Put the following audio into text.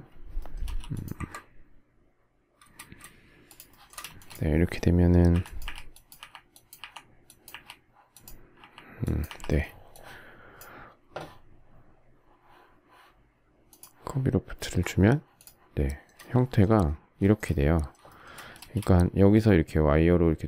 네, 이렇게 되면은 네, 커비로프트를 주면 네, 형태가 이렇게 돼요. 그러니까 여기서 이렇게 와이어로 이렇게